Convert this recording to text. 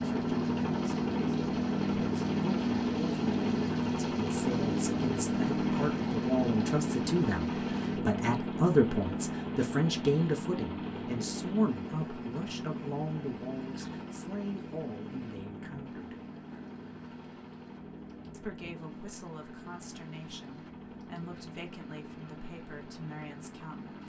sails against that part of the wall entrusted to them, but at other points the French gained a footing, and swarming up, rushed up along the walls, slaying all whom they encountered. Caspar gave a whistle of consternation, and looked vacantly from the paper to Marian's countenance.